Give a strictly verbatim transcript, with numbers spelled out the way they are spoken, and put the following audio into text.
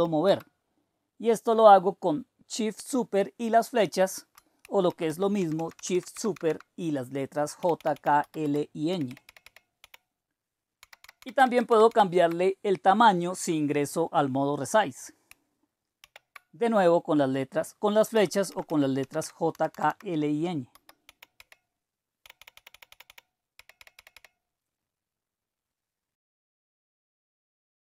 mover. Y esto lo hago con Shift Super y las flechas, o lo que es lo mismo, Shift Super y las letras J, K, L y Ñ. Y también puedo cambiarle el tamaño si ingreso al modo Resize. De nuevo con las letras, con las flechas o con las letras J, K, L y Ñ.